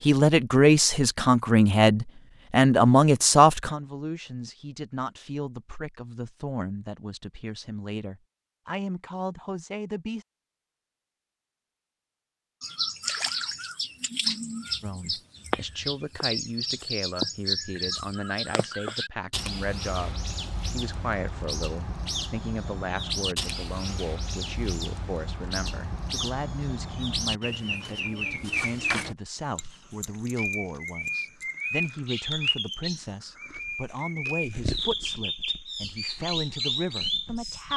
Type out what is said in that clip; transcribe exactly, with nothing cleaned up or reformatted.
He let it grace his conquering head, and among its soft convolutions he did not feel the prick of the thorn that was to pierce him later. "I am called Jose the Beast." As Chill the Kite used Akela, he repeated, "On the night I saved the pack from Red Job." He was quiet for a little, thinking of the last words of the Lone Wolf, which you, of course, remember. "The glad news came to my regiment that we were to be transferred to the south, where the real war was. Then he returned for the princess, but on the way his foot slipped, and he fell into the river." From a tower